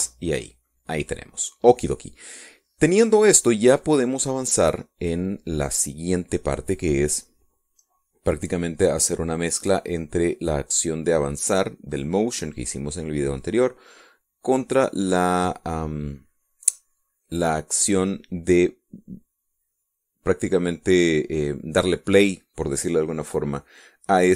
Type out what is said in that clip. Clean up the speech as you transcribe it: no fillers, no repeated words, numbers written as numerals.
Y ahí tenemos. Okidoki. Teniendo esto, ya podemos avanzar en la siguiente parte, que es prácticamente hacer una mezcla entre la acción de avanzar del motion que hicimos en el video anterior contra la acción de prácticamente darle play, por decirlo de alguna forma, a